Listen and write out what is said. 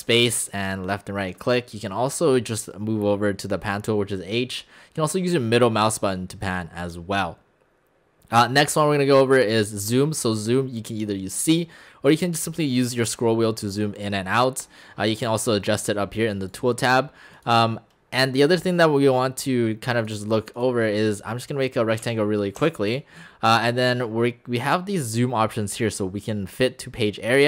space and left and right click. You can also just move over to the pan tool, which is H. You can also use your middle mouse button to pan as well. Next one we're going to go over is zoom. So zoom, you can either use C or you can just simply use your scroll wheel to zoom in and out. You can also adjust it up here in the tool tab. And the other thing that we want to kind of just look over is, I'm just going to make a rectangle really quickly. And then we have these zoom options here, so we can fit to page area.